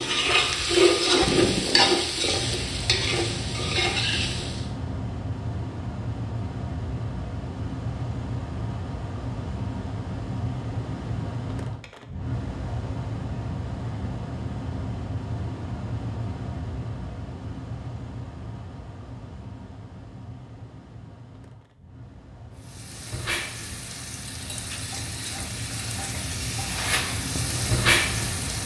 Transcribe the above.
(no speech)